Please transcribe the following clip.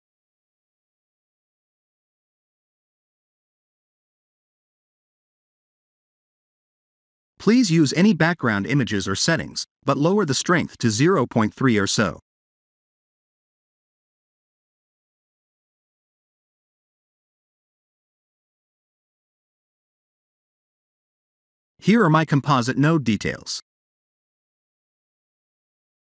Please use any background images or settings, but lower the strength to 0.3 or so. Here are my composite node details.